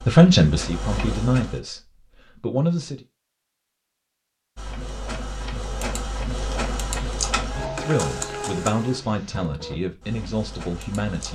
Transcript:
The French embassy promptly denied this, but one of the city's thrilled with the boundless vitality of inexhaustible humanity